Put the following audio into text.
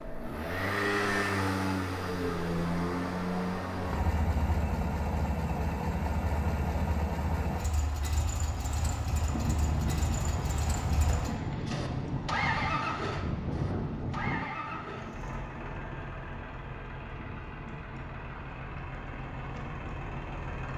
(no speech)